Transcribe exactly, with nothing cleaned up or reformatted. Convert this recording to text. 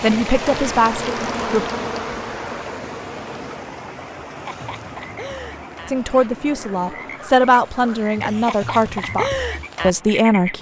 Then he picked up his basket, toward the fuselage, set about plundering another cartridge box. Was the anarchy.